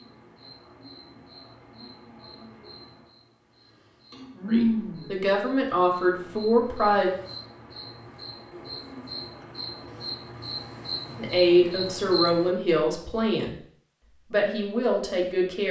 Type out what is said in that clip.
The government offered 4 private in aid of Sir Rowland Hill's plan, but he will take good care